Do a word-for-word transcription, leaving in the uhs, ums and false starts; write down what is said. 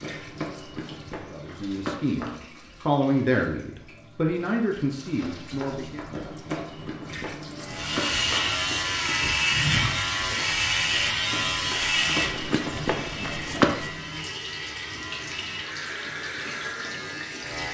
brothers in the scheme, following their lead, but he neither conceived nor began.